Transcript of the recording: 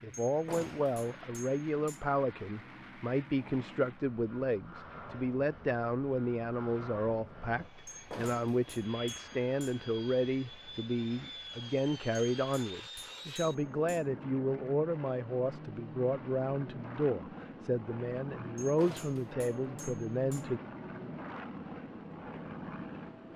If all went well, a regular pelican might be constructed with legs to be let down when the animals are all packed, and on which it might stand until ready to be again carried onward. "You shall be glad if you will order my horse to be brought round to the door," said the man, and he rose from the table to put an end to